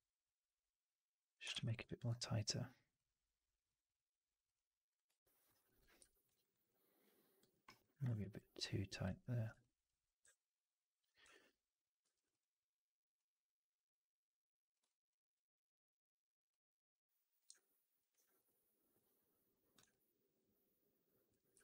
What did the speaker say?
just to make it a bit more tighter. Maybe a bit too tight there.